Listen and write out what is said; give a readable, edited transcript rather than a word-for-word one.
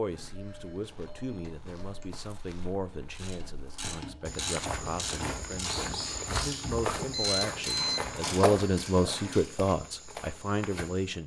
voice seems to whisper to me that there must be something more than chance in this unexpected reciprocity of Prince. In his most simple actions, as well as in his most secret thoughts, I find a relation